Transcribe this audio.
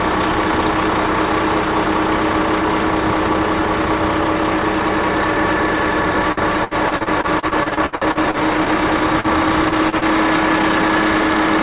(no speech)